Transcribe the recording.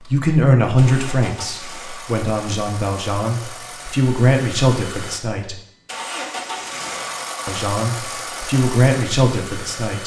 You can earn 100 francs, went on Jean Valjean, if you will grant me shelter for this night. Jean, if you will grant me shelter for this night.